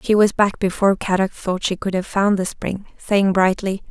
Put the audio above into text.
He was back before Karak thought she could have found the spring, saying brightly,